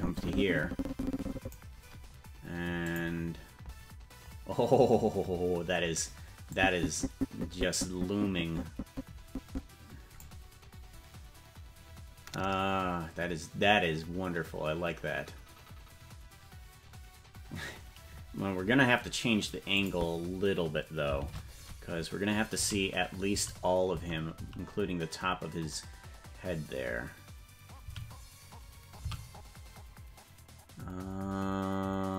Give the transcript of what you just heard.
comes to here. And oh, that is just looming. That is wonderful. I like that. Well, we're gonna have to change the angle a little bit though, because we're gonna have to see at least all of him, including the top of his head there.